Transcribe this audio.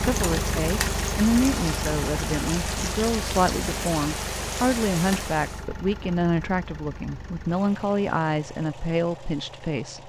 purple its face, and the mutiny so, evidently. The girl was slightly deformed, hardly a hunchback, but weak and unattractive looking, with melancholy eyes and a pale, pinched face.